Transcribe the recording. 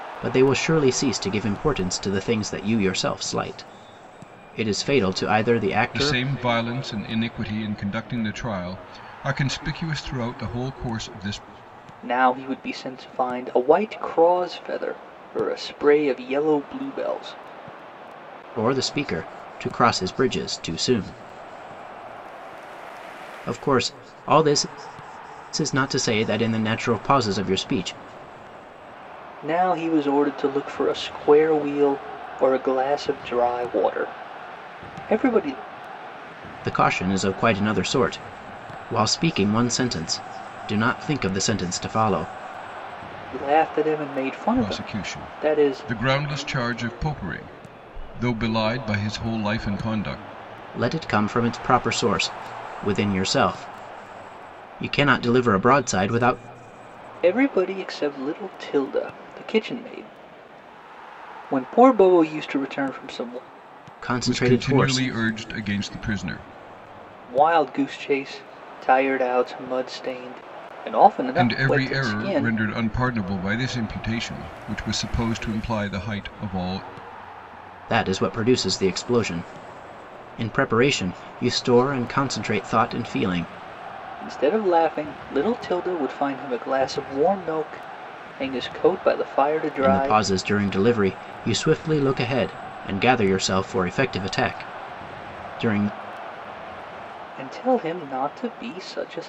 but they will surely cease to give importance to the things that you yourself slight. It is fatal to either the actor... The same violence and iniquity in conducting the trial are conspicuous throughout the whole course of this. Now he would be sent to find a white crow's feather, or a spray of yellow bluebells. Or the speaker, to cross his bridges too soon. Of course, all this is not to say that in the natural pauses of your speech. Now he was ordered to look for a square wheel or a glass of dry water. Everybody... The caution is of quite another sort. While speaking one sentence, do not think of the sentence to follow. Laughed at him and made fun of him. That is... The groundless charge of popery, though belied by his whole life and conduct. Let it come from its proper source, within yourself. You cannot deliver a broadside without... Everybody except little Tilda, the kitchen maid. When poor Bobo used to return from some concentrated force, continually urged against the prisoner. Wild goose chase, tired out, mud-stained, and often enough and every error skin, rendered unpardonable by this imputation, which was supposed to imply the height of all. That is what produces the explosion. In preparation, you store and concentrate thought and feeling. Instead of laughing, little Tilda would find him a glass of warm milk, hang his coat by the fire to dry. In the pauses during delivery, you swiftly look ahead and gather yourself for effective attack. And tell him not to be such a...